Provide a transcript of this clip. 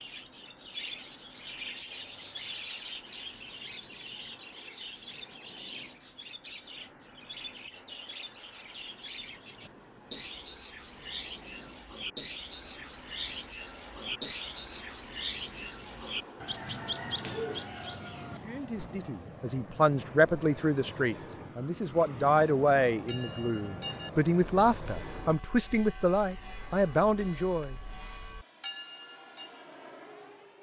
His ditty as he plunged rapidly through the streets, and this is what died away in the gloom. Flitting with laughter, I'm twisting with delight, I abound in joy.